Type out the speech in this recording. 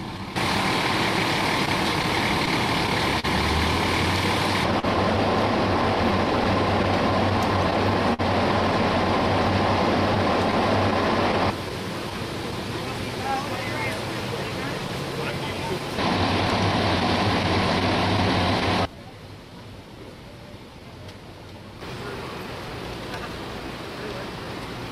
(no speech)